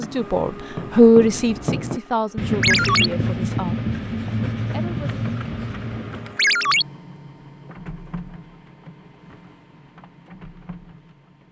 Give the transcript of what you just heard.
Dupont, who received 60,000 rubles a year for his art. Abel was